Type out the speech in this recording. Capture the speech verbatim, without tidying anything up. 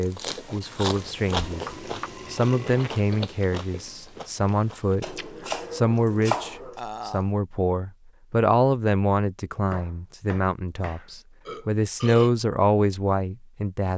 was full of strangers. Some of them came in carriages, some on foot, some were rich, some were poor, but all of them wanted to climb to the mountain tops, where the snows are always white and dazzling.